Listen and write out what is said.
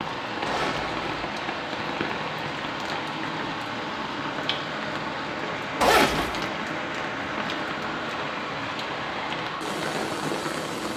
(no speech)